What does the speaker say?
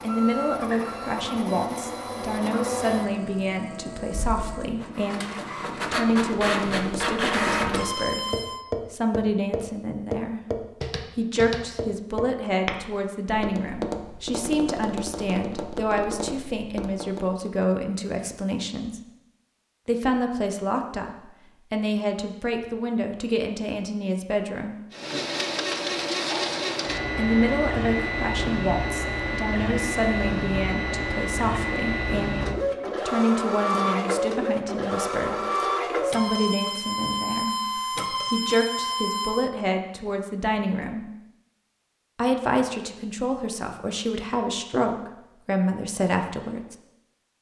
In the middle of a crashing waltz, Darno suddenly began to play softly, and, turning to one of the men who stood behind him, whispered, "Somebody dancing in there." He jerked his bullet head towards the dining room. She seemed to understand, though I was too faint and miserable to go into explanations. They found the place locked up, and they had to break the window to get into Antonia's bedroom. In the middle of a crashing waltz, Darno suddenly began to play softly, and, turning to one of the men who stood behind him, whispered, "Somebody dancing in there." He jerked his bullet head towards the dining room. "I advised her to control herself or she would have a stroke," grandmother said afterwards.